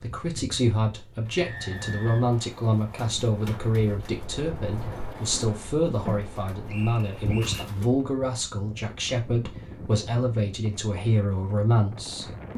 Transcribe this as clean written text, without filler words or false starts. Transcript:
The critics who had objected to the romantic glamour cast over the career of Dick Turpin were still further horrified at the manner in which that vulgar rascal Jack Sheppard was elevated into a hero of romance.